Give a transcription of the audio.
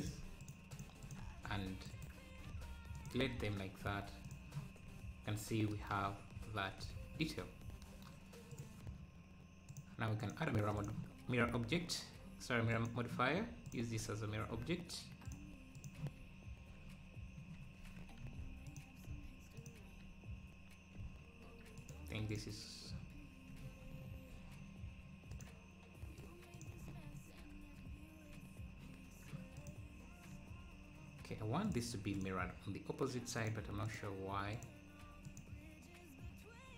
and delete them like that, you can see we have that detail. Now we can add a mirror object, sorry, mirror modifier. Use this as a mirror object. I think this is okay. I want this to be mirrored on the opposite side, but I'm not sure why.